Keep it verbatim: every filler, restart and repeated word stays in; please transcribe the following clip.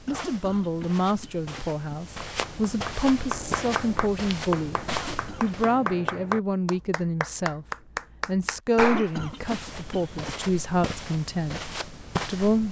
Mister Bumble, the master of the poorhouse, was a pompous, self-important bully, who browbeat every one weaker than himself, and scolded and cuffed the paupers to his heart's content.